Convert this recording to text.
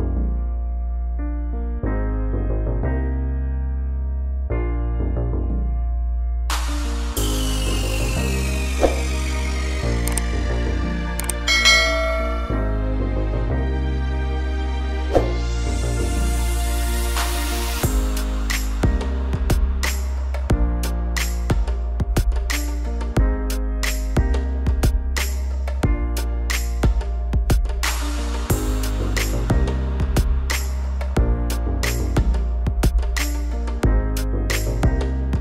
(no speech)